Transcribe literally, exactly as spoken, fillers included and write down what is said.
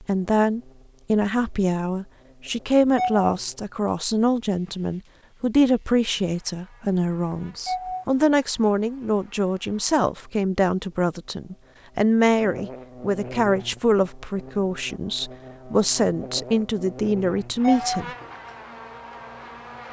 And then, in a happy hour, she came at last across an old gentleman who did appreciate her and her wrongs. On the next morning Lord George himself came down to Brotherton, and Mary, with a carriage full of precautions, was sent into the deanery to meet him.